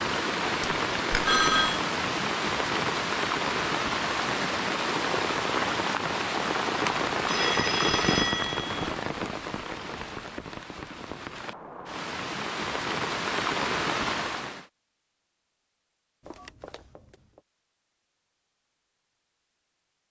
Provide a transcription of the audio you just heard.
(no speech)